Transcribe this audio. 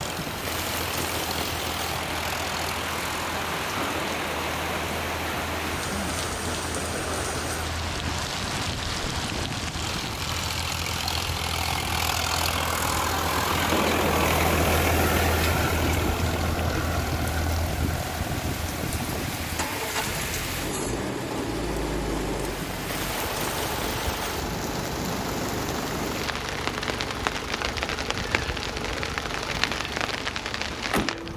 (no speech)